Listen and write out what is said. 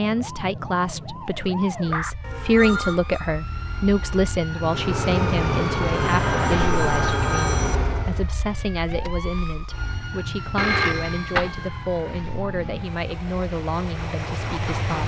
hands tight clasped between his knees, fearing to look at her. Nooks listened while she sang him into a half-visualized dream, as obsessing as it was imminent, which he clung to and enjoyed to the full in order that he might ignore the longing than to speak his thoughts.